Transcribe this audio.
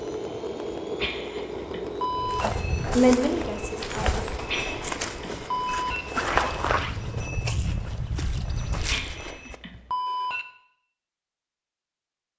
Manuel gases are